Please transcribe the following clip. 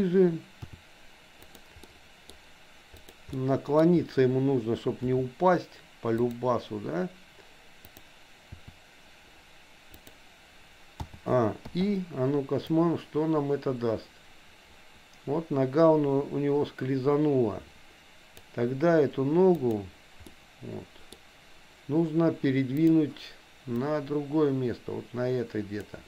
Наклониться ему нужно, чтобы не упасть по любасу, да? А ну-ка смотрим, что нам это даст. Вот нога у него скользанула. Тогда эту ногу вот, нужно передвинуть на другое место, вот на это где-то.